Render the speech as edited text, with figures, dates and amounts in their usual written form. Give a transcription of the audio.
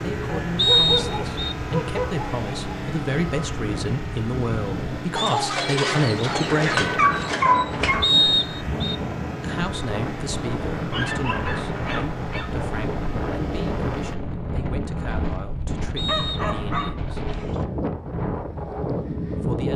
They couldn't promise this, and kept their promise for the very best reason in the world, because they were unable to break it. The house named the Speaker, Mr. Norris, and Dr. Frank, and being commissioned, they went to Carlisle to treat the Indians. For the